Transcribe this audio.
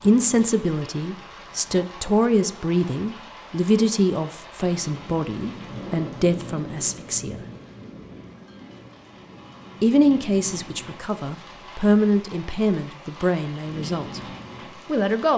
insensibility, stertorous breathing, lividity of face and body, and death from asphyxia. Even in cases which recover, permanent impairment of the brain may result. We let her go.